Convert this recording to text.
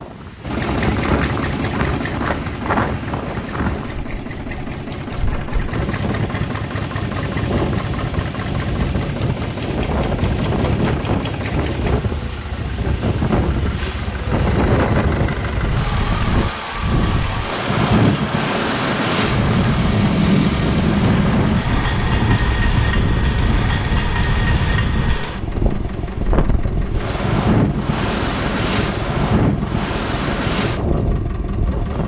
(no speech)